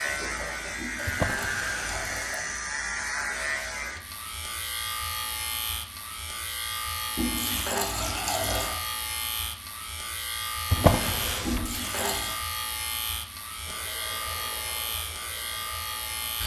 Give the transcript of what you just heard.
(no speech)